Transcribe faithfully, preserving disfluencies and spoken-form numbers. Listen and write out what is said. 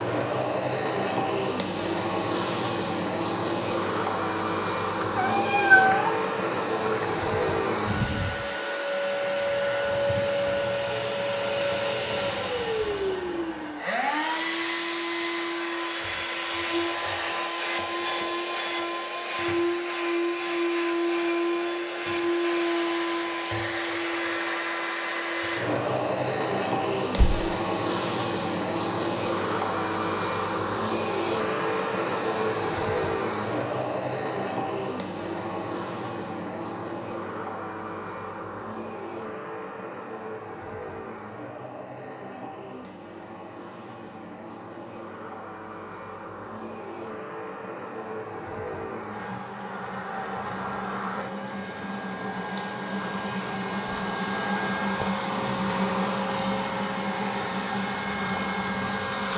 (no speech)